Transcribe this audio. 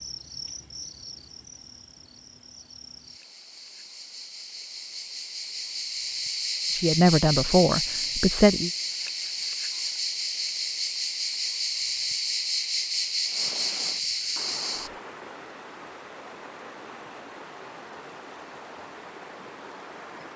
She had never done before, but said